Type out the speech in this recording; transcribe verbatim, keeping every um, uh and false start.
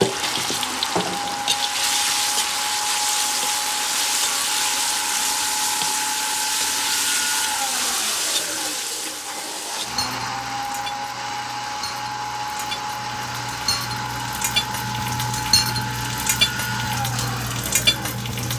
(no speech)